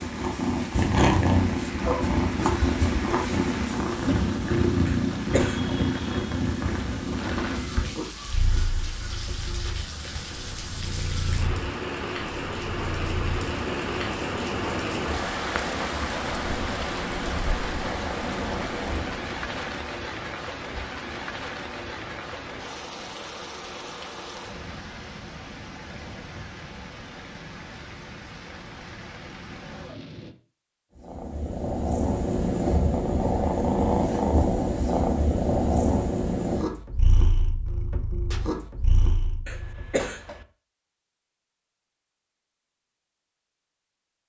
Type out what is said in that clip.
(no speech)